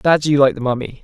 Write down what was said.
Dad, do you like The Mummy?